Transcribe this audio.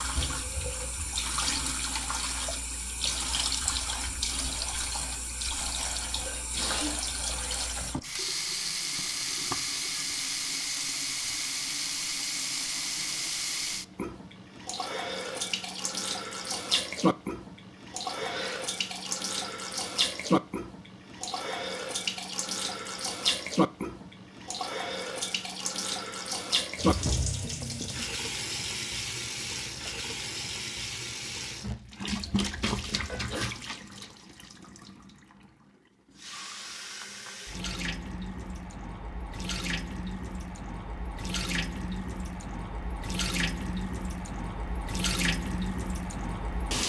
(no speech)